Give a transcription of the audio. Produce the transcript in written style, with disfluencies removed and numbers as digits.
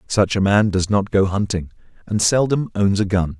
Such a man does not go hunting, and seldom owns a gun.